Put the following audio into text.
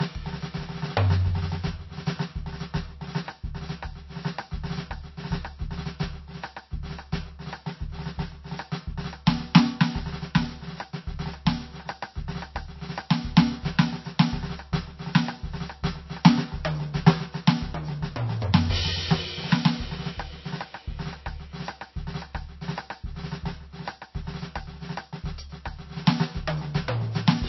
(no speech)